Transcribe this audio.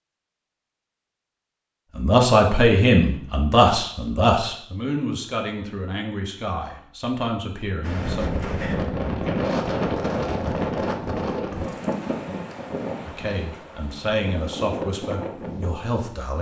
And thus I pay him, and thus, and thus." The moon was scudding through an angry sky, sometimes appearing and sometimes a cage, and saying in a soft whisper, "Your health, darling."